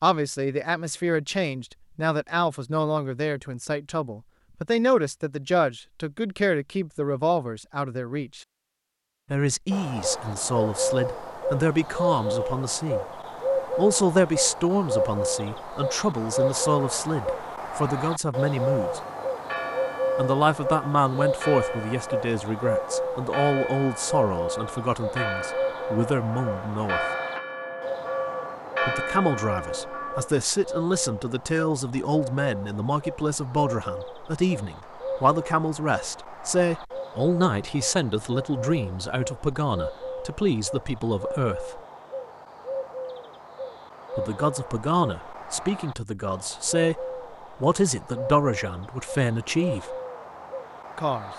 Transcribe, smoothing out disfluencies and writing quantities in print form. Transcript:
Obviously, the atmosphere had changed now that Alf was no longer there to incite trouble, but they noticed that the judge took good care to keep the revolvers out of their reach. There is ease in the soul of Slid, and there be calms upon the sea. Also there be storms upon the sea, and troubles in the soul of Slid, for the gods have many moods. And the life of that man went forth with yesterday's regrets, and all old sorrows and forgotten things, whither moaned knoweth. But the camel drivers, as they sit and listen to the tales of the old men in the marketplace of Bodrahan at evening, while the camels rest, say, All night he sendeth little dreams out of Pagana, to please the people of earth. But the gods of Pagana, speaking to the gods, say, What is it that Dorozhand would fain achieve? Cars.